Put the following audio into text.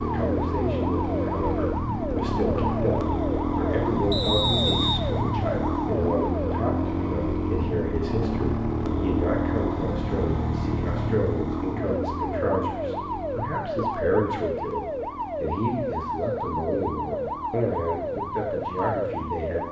conversation with one another, we still keep every workout we do is from a child. When we talk to him and hear his history, he did not come from Australia. See, Australians becomes and trousers. Perhaps his parents were killed, and he is left alone in the world. Moynihan looked up a geography they had